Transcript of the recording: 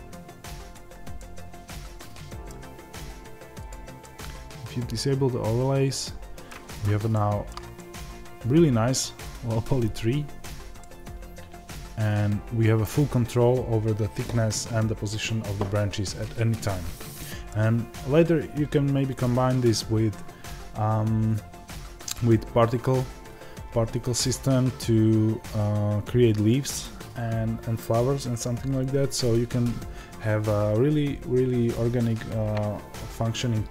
If you disable the overlays, we have now really nice low poly tree, and we have a full control over the thickness and the position of the branches at any time. And later you can maybe combine this with particle system to create leaves and flowers and something like that. So you can have a really organic functioning